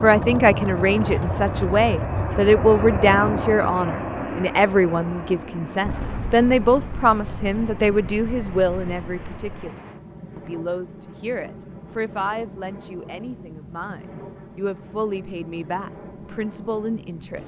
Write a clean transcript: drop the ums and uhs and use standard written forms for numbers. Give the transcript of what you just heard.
for I think I can arrange it in such a way that it will redound to your honor, and everyone will give consent." Then they both promised him that they would do his will in every particular. "Be loath to hear it, for if I have lent you anything of mine, you have fully paid me back, principal and interest.